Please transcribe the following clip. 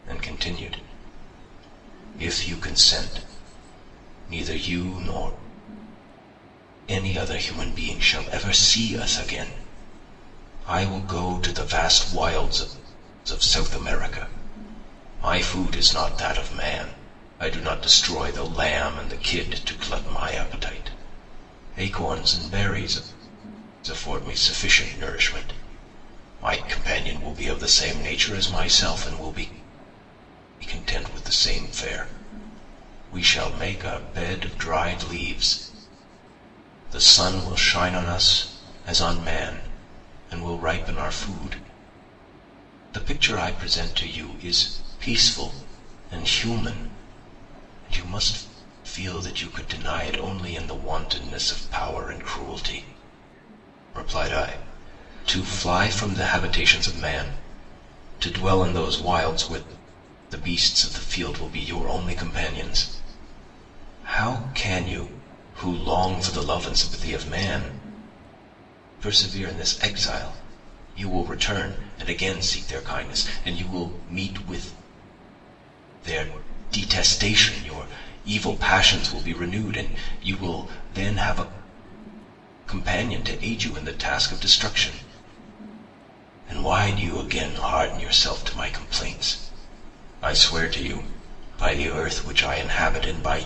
and continued, "If you consent, neither you nor any other human being shall ever see us again. I will go to the vast wilds of South America. My food is not that of man. I do not destroy the lamb and the kid to glut my appetite. Acorns and berries afford me sufficient nourishment. My companion will be of the same nature as myself and will be content with the same fare. We shall make a bed of dried leaves. The sun will shine on us as on man, and will ripen our food. The picture I present to you is peaceful and human, and you must feel that you could deny it only in the wantonness of power and cruelty." Replied I, "To fly from the habitations of man, to dwell in those wilds where the beasts of the field will be your only companions. How can you, who long for the love and sympathy of man, persevere in this exile? You will return and again seek their kindness, and you will meet with their detestation. Your evil passions will be renewed, and you will then have a companion to aid you in the task of destruction. And why do you again harden yourself to my complaints? I swear to you, by the earth which I inhabit and by